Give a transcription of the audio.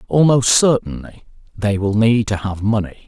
Almost certainly, they will need to have money